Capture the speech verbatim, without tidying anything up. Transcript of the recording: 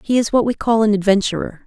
He is what we call an adventurer.